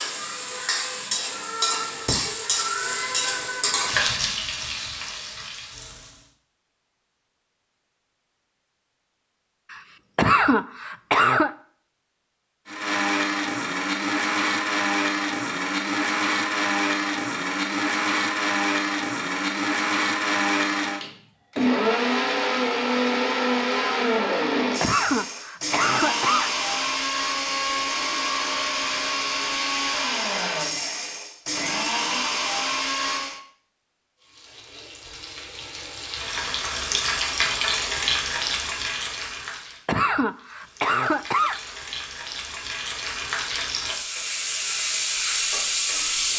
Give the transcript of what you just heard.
(no speech)